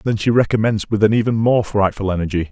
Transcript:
then she recommenced with an even more frightful energy.